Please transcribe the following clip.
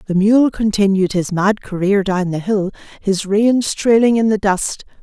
The mule continued his mad career down the hill, his reins trailing in the dust,